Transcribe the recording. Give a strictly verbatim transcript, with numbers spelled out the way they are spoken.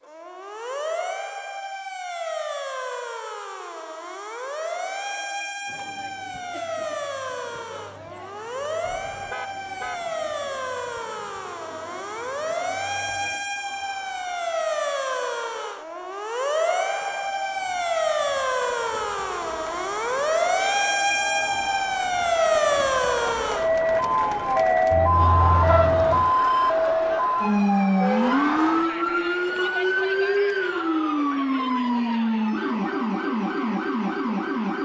(no speech)